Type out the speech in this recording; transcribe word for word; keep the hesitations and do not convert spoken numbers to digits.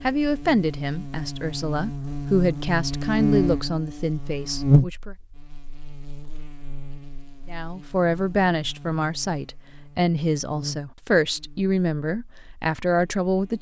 "Have you offended him?" asked Ursula, who had cast kindly looks on the thin face, which perhaps now forever banished from our sight, and his also. "First, you remember, after our trouble with the